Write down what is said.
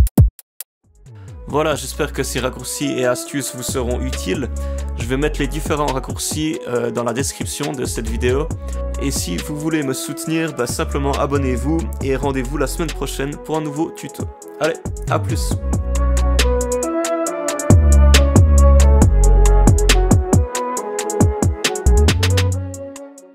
Voilà, j'espère que ces raccourcis et astuces vous seront utiles. Je vais mettre les différents raccourcis dans la description de cette vidéo. Et si vous voulez me soutenir, simplement abonnez-vous et rendez-vous la semaine prochaine pour un nouveau tuto. Allez, à plus!